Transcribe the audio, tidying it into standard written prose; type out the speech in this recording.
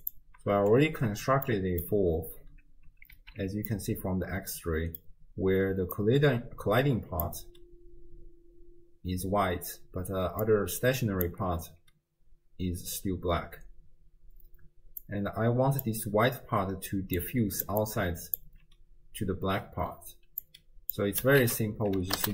So I already constructed a fourth, as you can see from the X-ray, where the colliding part is white, but other stationary part is still black. And I want this white part to diffuse outside to the black part. So it's very simple. We just